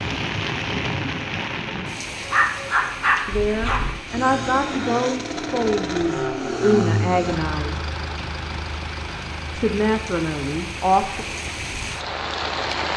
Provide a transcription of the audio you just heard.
there, and I've got to go soldiers, Una agonized. Should matrimony offer